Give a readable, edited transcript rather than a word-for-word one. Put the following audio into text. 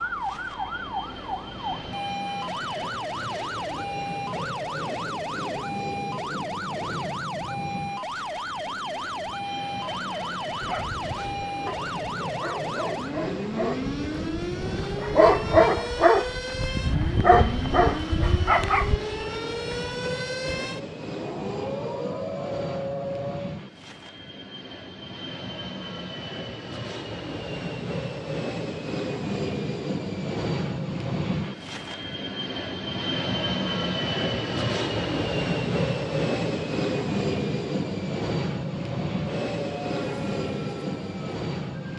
(no speech)